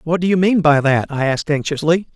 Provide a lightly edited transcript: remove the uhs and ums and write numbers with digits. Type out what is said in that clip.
"What do you mean by that?" I asked anxiously.